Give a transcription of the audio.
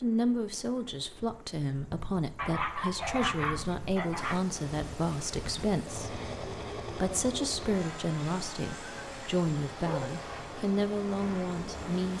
A number of soldiers flocked to him upon it that his treasury was not able to answer that vast expense. But such a spirit of generosity, joined with valor, can never long want means